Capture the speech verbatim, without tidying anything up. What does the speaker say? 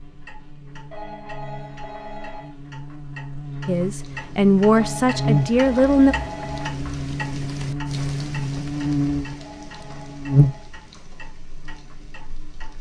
his and wore such a dear little no